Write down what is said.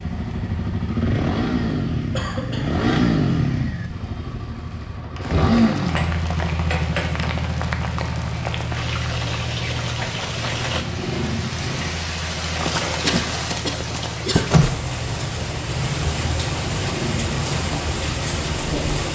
(no speech)